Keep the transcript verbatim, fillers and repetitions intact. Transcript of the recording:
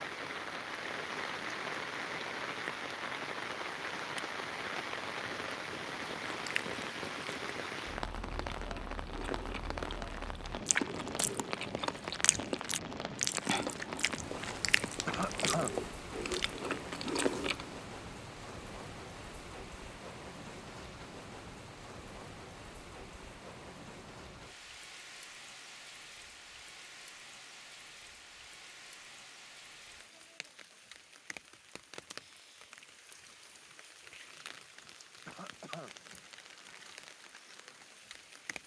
Huh.